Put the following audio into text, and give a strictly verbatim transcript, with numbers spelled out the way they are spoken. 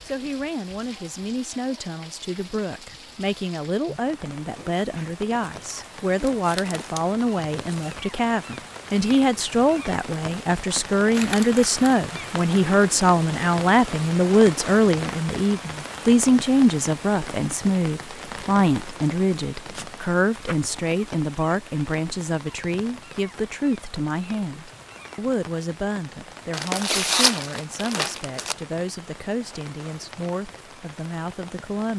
So he ran one of his many snow tunnels to the brook, making a little opening that led under the ice, where the water had fallen away and left a cavern. And he had strolled that way after scurrying under the snow, when he heard Solomon Owl laughing in the woods earlier in the evening, pleasing changes of rough and smooth, pliant and rigid, curved and straight in the bark and branches of a tree, give the truth to my hand. The wood was abundant. Their homes were similar in some respects to those of the coast Indians north of the mouth of the Columbia.